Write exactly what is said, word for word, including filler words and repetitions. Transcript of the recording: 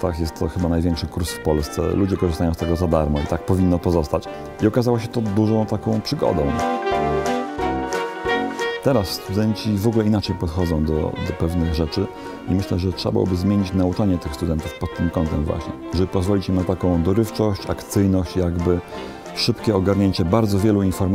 Tak, jest to chyba największy kurs w Polsce. Ludzie korzystają z tego za darmo i tak powinno pozostać. I okazało się to dużą taką przygodą. Teraz studenci w ogóle inaczej podchodzą do, do pewnych rzeczy i myślę, że trzeba byłoby zmienić nauczanie tych studentów pod tym kątem właśnie, żeby pozwolić im na taką dorywczość, akcyjność, jakby szybkie ogarnięcie bardzo wielu informacji.